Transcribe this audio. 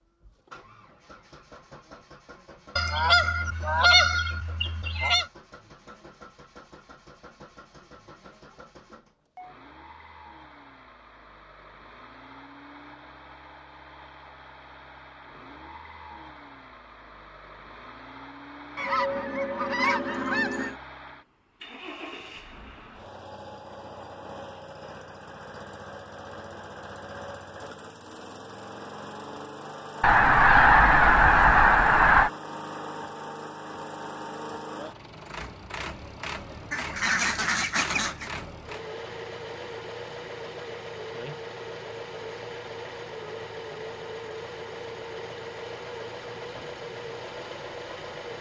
(no speech)